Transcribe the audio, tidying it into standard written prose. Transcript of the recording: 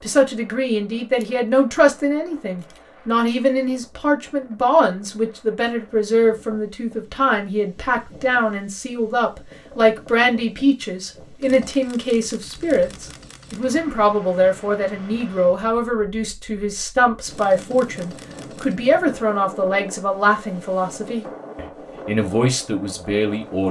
to such a degree, indeed, that he had no trust in anything, not even in his parchment bonds, which the better to preserve from the tooth of time he had packed down and sealed up, like brandy peaches, in a tin case of spirits. It was improbable, therefore, that a Negro, however reduced to his stumps by fortune, could be ever thrown off the legs of a laughing philosophy. In a voice that was barely audible,